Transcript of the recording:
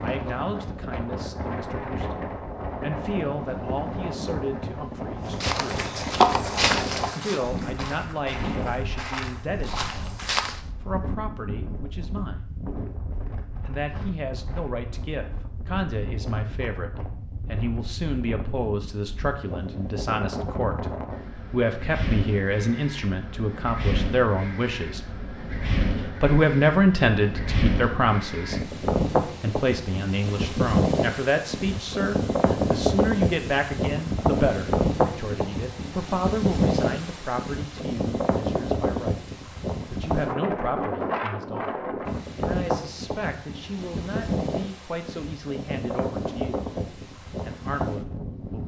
I acknowledge the kindness of Mr. Hurston, and feel that all he asserted to Humphrey is true. Still, I do not like that I should be indebted to him for a property which is mine, and that he has no right to give. Conde is my favorite, and he will soon be opposed to this truculent and dishonest court, who have kept me here as an instrument to accomplish their own wishes, but who have never intended to keep their promises and place me on the English throne." "After that speech, sir, the sooner you get back again the better," retorted Edith. "Her father will resign the property to you as yours by right, but you have no property in his daughter, and I suspect that she will not be quite so easily handed over to you, and Arnwood will